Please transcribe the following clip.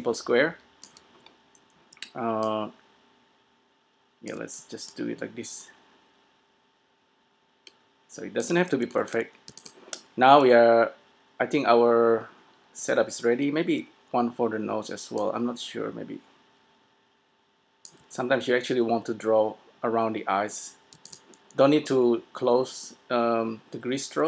square. Yeah, let's just do it like this. So it doesn't have to be perfect. Now I think our setup is ready. Maybe one for the nose as well. I'm not sure. Maybe sometimes you actually want to draw around the eyes. Don't need to close the grease stroke.